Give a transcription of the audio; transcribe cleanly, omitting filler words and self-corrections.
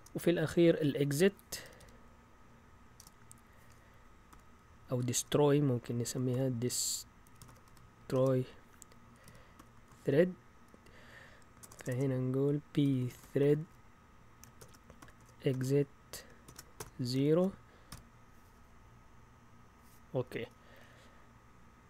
وفي الأخير الإكزيت أو destroy، ممكن نسميها destroy thread. فهنا نقول pthread exit 0. اوكي